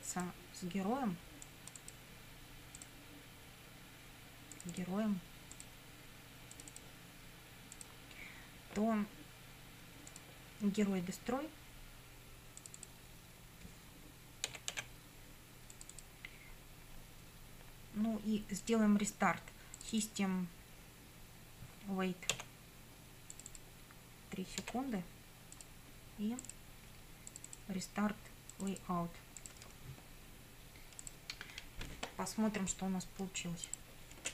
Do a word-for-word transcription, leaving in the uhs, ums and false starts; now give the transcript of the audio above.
с героем. Героем. То герой Дестрой ну и сделаем рестарт. System wait три секунды и рестарт layout. Посмотрим, что у нас получилось.